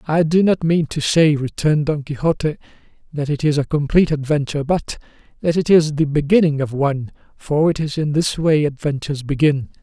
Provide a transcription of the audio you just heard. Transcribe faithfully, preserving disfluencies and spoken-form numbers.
I do not mean to say, returned Don Quixote, that it is a complete adventure, but that it is the beginning of one, for it is in this way adventures begin.